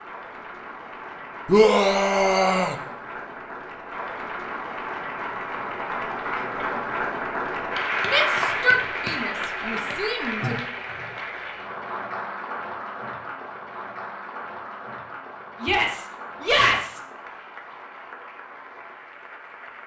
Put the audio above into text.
Mr. Penis, you seem to be... Yes! Yes!